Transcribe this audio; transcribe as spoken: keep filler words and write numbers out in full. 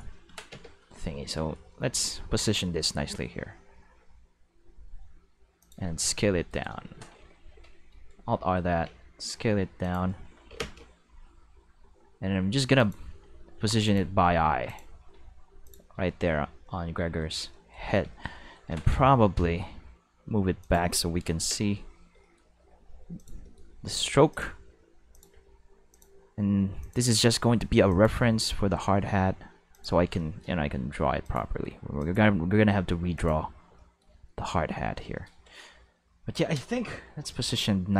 thingy. So let's position this nicely here and scale it down. Alt R that, scale it down, and I'm just gonna position it by eye right there on Gregor's head, and probably move it back so we can see the stroke. And this is just going to be a reference for the hard hat, so I can, you know, I can draw it properly. We're gonna we're gonna have to redraw the hard hat here. But yeah, I think that's positioned nice.